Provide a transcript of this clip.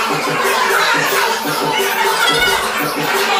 (no speech)